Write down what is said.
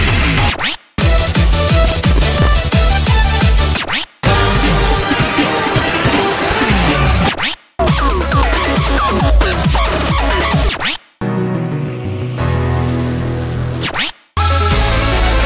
(no speech)